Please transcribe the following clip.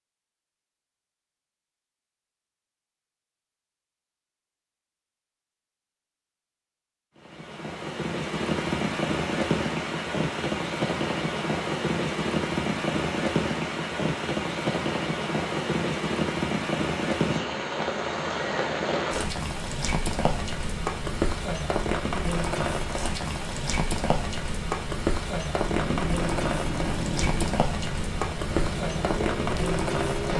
(no speech)